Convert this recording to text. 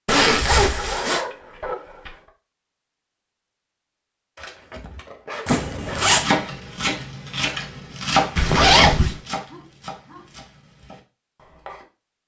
(no speech)